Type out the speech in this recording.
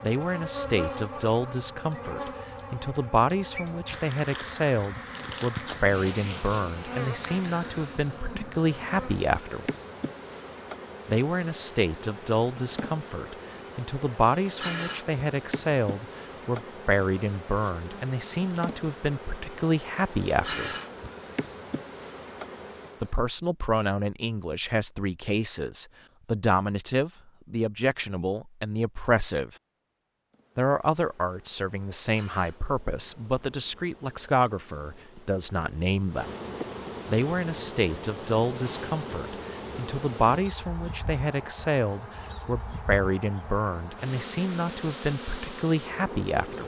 They were in a state of dull discomfort until the bodies from which they had exhaled were buried and burned, and they seemed not to have been particularly happy afterward. They were in a state of dull discomfort until the bodies from which they had exhaled were buried and burned, and they seemed not to have been particularly happy afterward. The personal pronoun in English has 3 cases: the nominative, the objectionable, and the oppressive. There are other arts serving the same high purpose, but the discreet lexicographer does not name them. They were in a state of dull discomfort until the bodies from which they had exhaled were buried and burned, and they seemed not to have been particularly happy afterward.